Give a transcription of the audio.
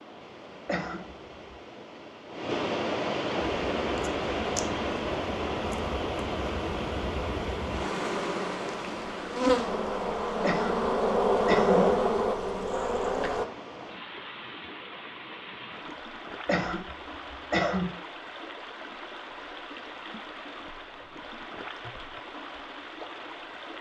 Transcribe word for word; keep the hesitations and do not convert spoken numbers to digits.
(no speech)